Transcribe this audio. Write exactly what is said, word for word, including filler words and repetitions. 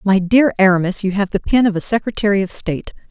My dear Aramis, you have the pen of a Secretary of State.